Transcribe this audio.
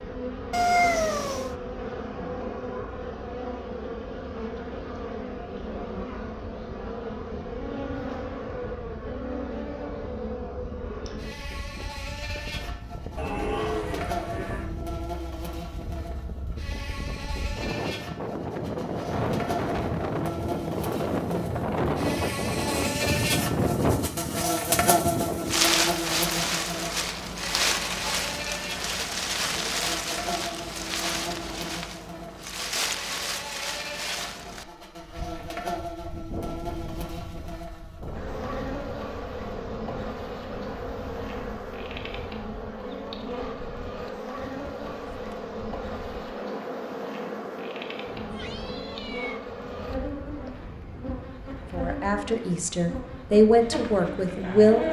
After Easter, they went to work with Will